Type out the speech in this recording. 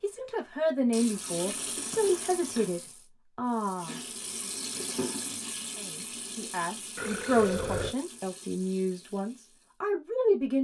He seemed to have heard the name before, so he hesitated. Ah. He asked with growing caution. Elsie mused once. I really begin